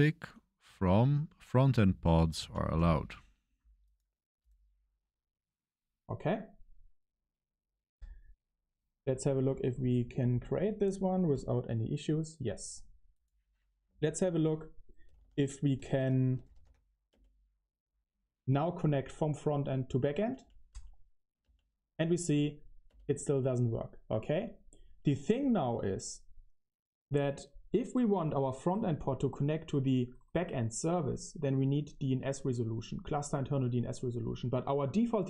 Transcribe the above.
traffic from front-end pods are allowed. Okay. Let's have a look if we can create this one without any issues. Yes. Let's have a look if we can now connect from front end to back end. And we see it still doesn't work. Okay. The thing now is that if we want our front end pod to connect to the back end service, then we need DNS resolution, cluster internal DNS resolution. But our default